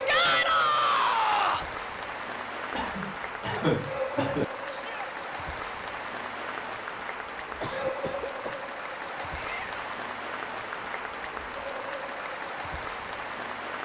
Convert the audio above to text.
(no speech)